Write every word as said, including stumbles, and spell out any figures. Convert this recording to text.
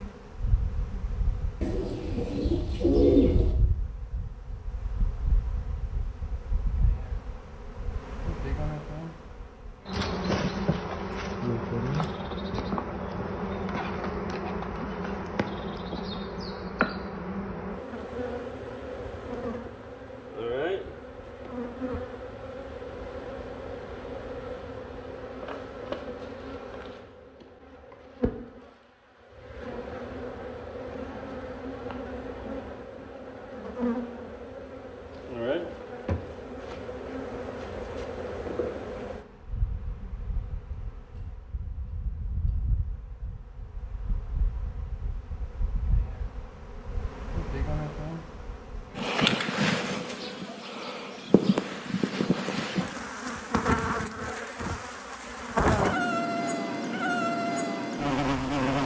(no speech)